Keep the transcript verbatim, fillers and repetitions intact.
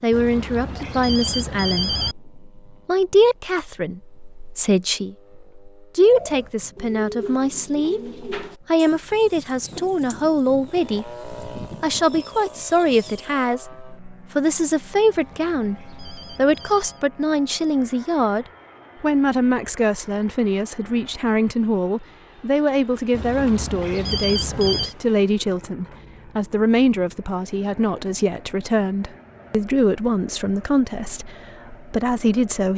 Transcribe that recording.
They were interrupted by Missus Allen. "My dear Catherine," said she, "do you take this pin out of my sleeve? I am afraid it has torn a hole already. I shall be quite sorry if it has, for this is a favourite gown, though it cost but nine shillings a yard." When Madame Max Goesler and Phineas had reached Harrington Hall, they were able to give their own story of the day's sport to Lady Chiltern, as the remainder of the party had not as yet returned. He withdrew at once from the contest, but as he did so